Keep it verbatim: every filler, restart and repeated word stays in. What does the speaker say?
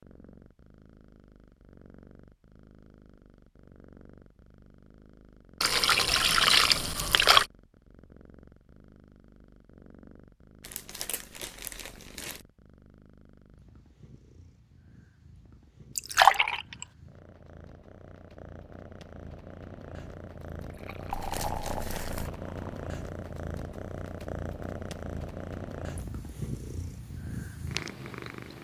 (no speech)